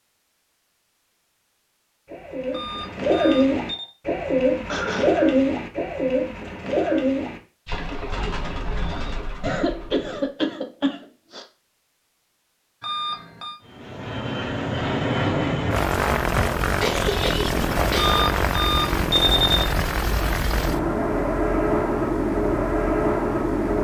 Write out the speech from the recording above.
(no speech)